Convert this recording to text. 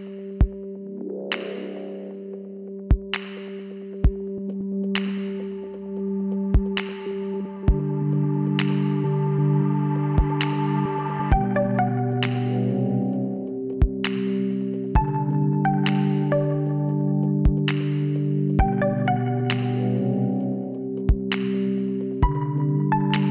(no speech)